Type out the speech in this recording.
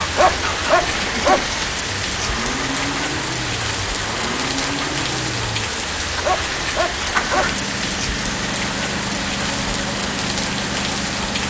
(no speech)